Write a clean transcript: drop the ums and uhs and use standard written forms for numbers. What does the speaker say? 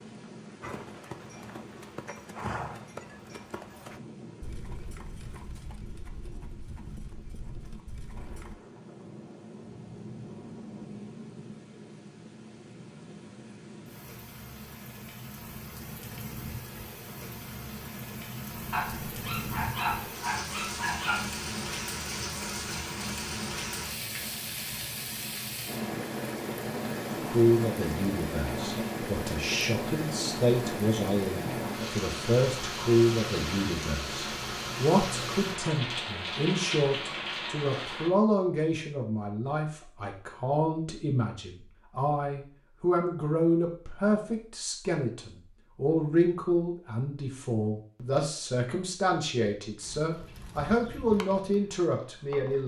Queen of the universe, what a shocking state was I in for the first queen of the universe. What could tempt me, in short, to a prolongation of my life I can't imagine. I, who am grown a perfect skeleton, all wrinkled and deformed. Thus circumstantiated, sir, I hope you will not interrupt me any longer.